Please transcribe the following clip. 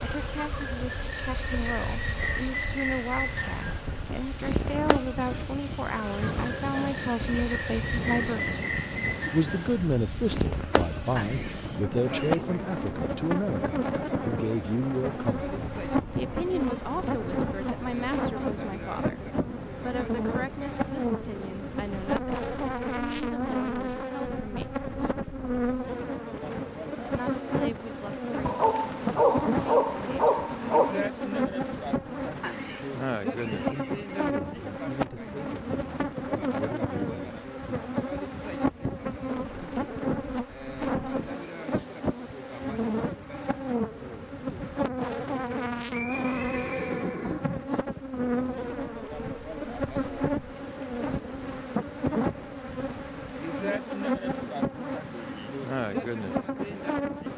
It took passage with Captain Rowe in the schooner Wildcat, and after a sail of about 24 hours I found myself near the place of my birth." It was the good men of Bristol, by the by, with their trade from Africa to America, who gave you your company. The opinion was also whispered that my master was my father, but of the correctness of this opinion I know nothing, for the means of knowing was withheld from me. Not a slave was left free. All remained slaves for some years to me. Ah, goodness. Invariably, even to think of him, this little voyage. Ah, goodness.